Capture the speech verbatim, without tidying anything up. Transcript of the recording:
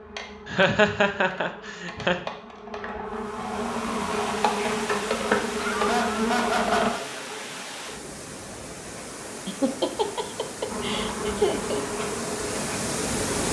(no speech)